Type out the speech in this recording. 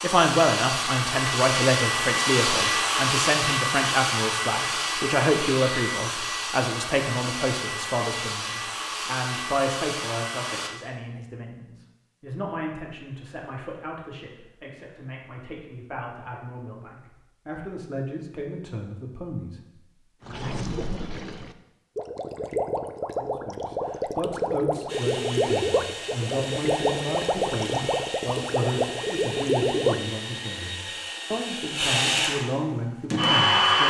If I am well enough, I intend to write a letter to Prince Leopold and to send him the French Admiral's flag, which I hope he will approve of, as it was taken on the post of his father's kingdom, and by as faithful a subject as any in his dominions. It is not my intention to set my foot out of the ship, except to make my take-leave bow to Admiral Milbank. After the sledges came the turn of the ponies. But oats were in the air, and government was not persuaded, while others disagreed with the on the journey. Points would come to a long length of time.